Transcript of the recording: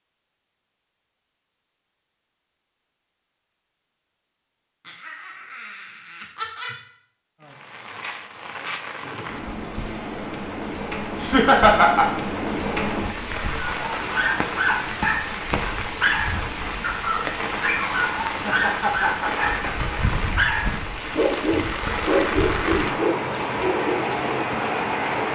(no speech)